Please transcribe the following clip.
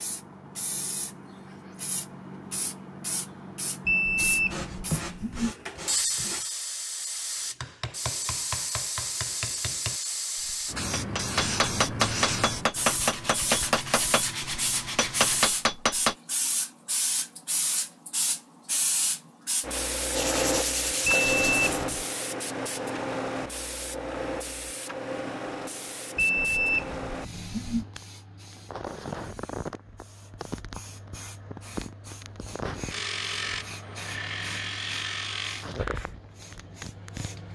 (no speech)